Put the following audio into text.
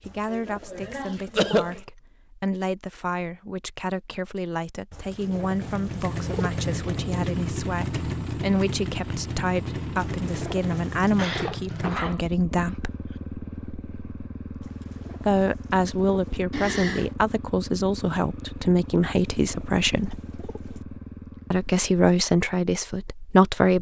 He gathered up sticks and bits of bark and lighted the fire, which Kadok carefully lighted, taking one from the box of matches which he had in his swag, and which he kept tied up in the skin of an animal to keep them from getting damp. Though, as will appear presently, other causes also helped to make him hate his oppression. Kadok, as he rose and tried his foot, not very